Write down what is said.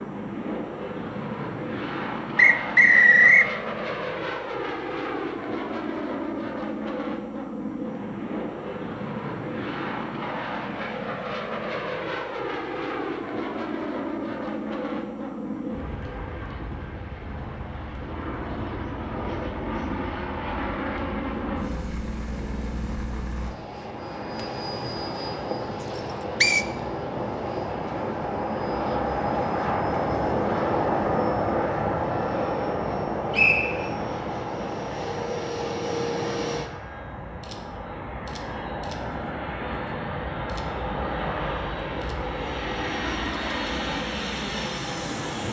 (no speech)